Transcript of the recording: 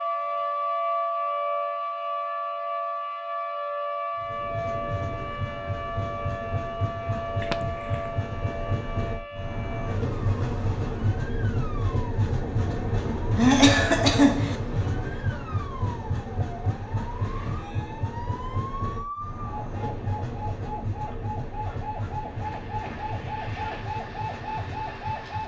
(no speech)